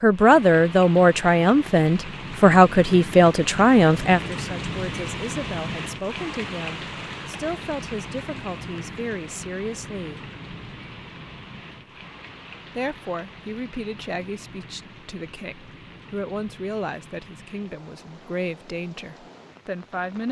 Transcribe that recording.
Her brother, though more triumphant, for how could he fail to triumph after such words as Isabel had spoken to him, still felt his difficulties very seriously. Therefore, he repeated Shaggy's speech to the king, who at once realized that his kingdom was in grave danger. Then 5 minutes